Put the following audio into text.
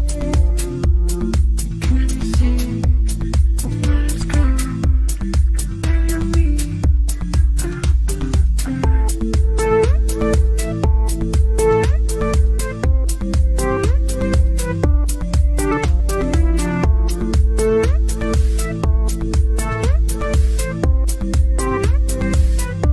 (no speech)